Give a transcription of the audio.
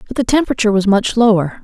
but the temperature was much lower.